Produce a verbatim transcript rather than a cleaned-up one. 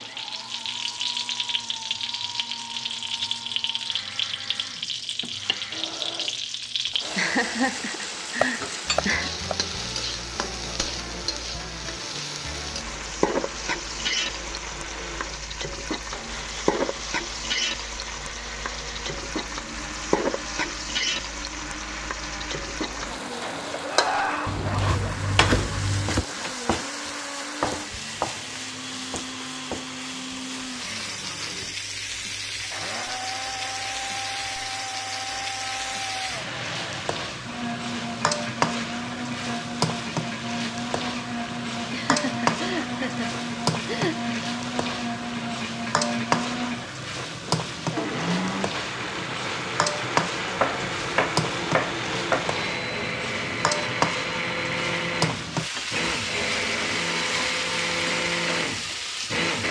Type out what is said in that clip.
(no speech)